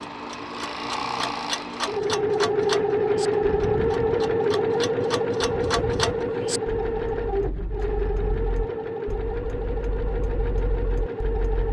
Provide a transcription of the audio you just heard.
(no speech)